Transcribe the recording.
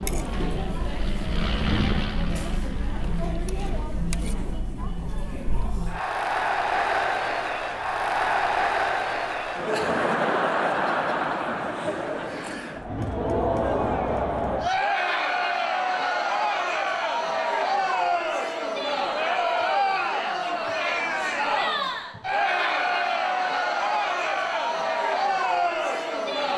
(no speech)